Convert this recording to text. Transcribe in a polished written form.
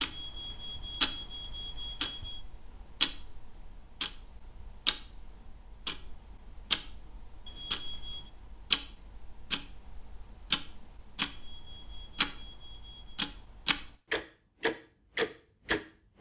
(no speech)